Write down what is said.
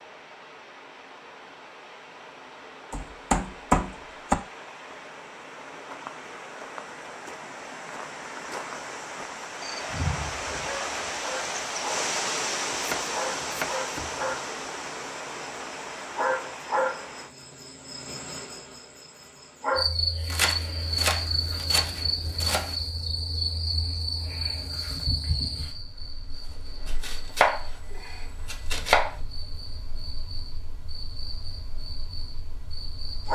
(no speech)